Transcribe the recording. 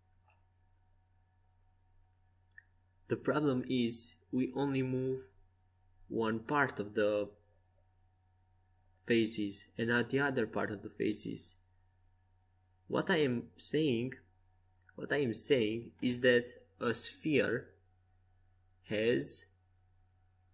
The problem is we only move one part of the faces and not the other part of the faces. What I am saying is that a sphere has